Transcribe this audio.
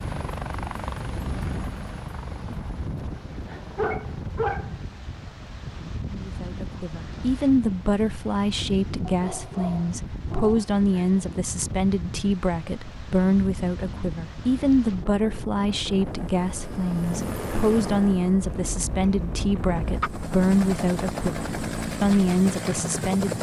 Even the butterfly-shaped gas flames posed on the ends of the suspended T-bracket burned without a quiver. Even the butterfly-shaped gas flames posed on the ends of the suspended T-bracket burned without a quiver. On the ends of the suspended